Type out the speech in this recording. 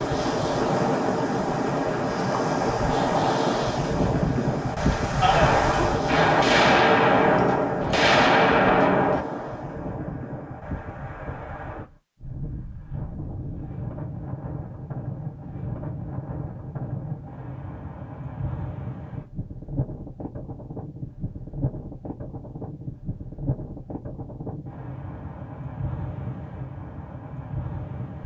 (no speech)